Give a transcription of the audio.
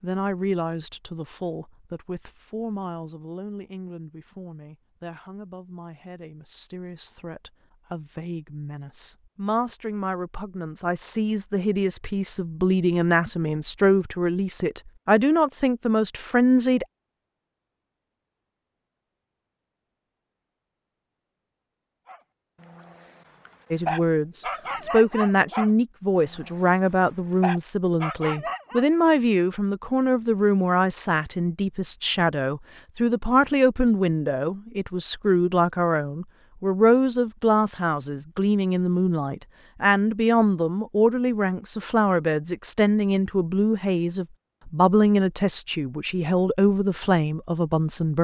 Then I realized to the full that with 4 miles of lonely England before me, there hung above my head a mysterious threat, a vague menace. Mastering my repugnance, I seized the hideous piece of bleeding anatomy and strove to release it. I do not think the most frenzied words, spoken in that unique voice which rang about the room sibilantly. Within my view, from the corner of the room where I sat in deepest shadow, through the partly opened window (it was screwed like our own), were rows of glass houses gleaming in the moonlight, and, beyond them, orderly ranks of flower beds extending into a blue haze of bubbling in a test tube which he held over the flame of a Bunsen burner.